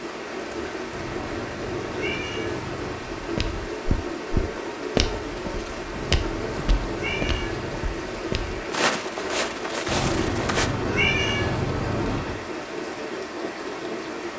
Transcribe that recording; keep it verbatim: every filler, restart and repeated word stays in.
(no speech)